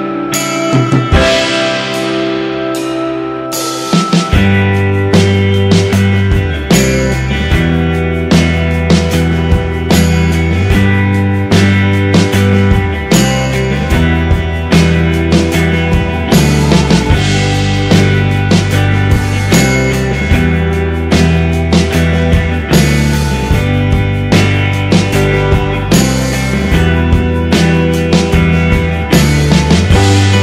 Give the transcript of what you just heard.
(no speech)